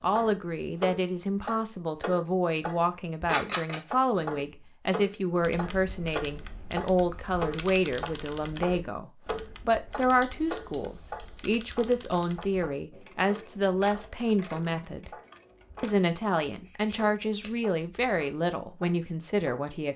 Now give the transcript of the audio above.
all agree that it is impossible to avoid walking about during the following week as if you were impersonating an old colored waiter with the lumbago. But there are two schools, each with its own theory as to the less painful method. He is an Italian and charges really very little when you consider what he